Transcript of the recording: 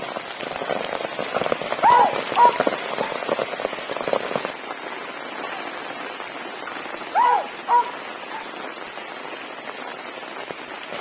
(no speech)